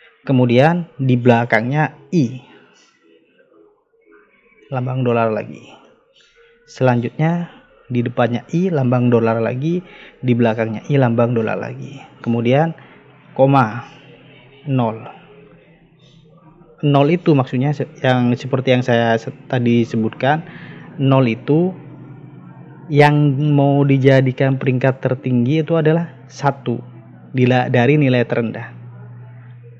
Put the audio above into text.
kemudian di belakangnya I, lambang dolar lagi. Selanjutnya di depannya I, lambang dolar lagi, di belakangnya I, lambang dolar lagi. Kemudian koma 0. 0 itu maksudnya yang seperti yang saya tadi sebutkan, 0 itu yang mau dijadikan peringkat tertinggi itu adalah 1 dari nilai terendah.